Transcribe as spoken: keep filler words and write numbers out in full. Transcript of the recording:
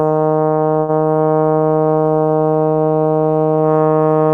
(no speech)